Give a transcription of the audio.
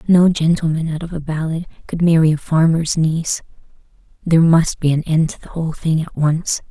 No gentleman out of a ballad could marry a farmer's niece. There must be an end to the whole thing at once.